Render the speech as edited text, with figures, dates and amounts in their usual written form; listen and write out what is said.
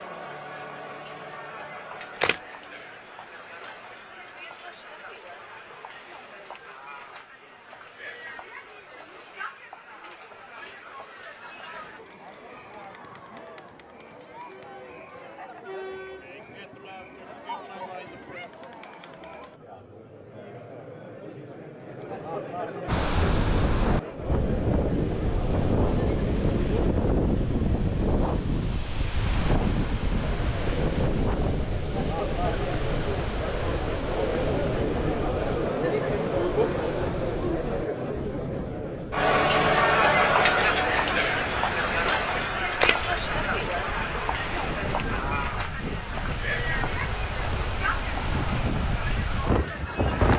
(no speech)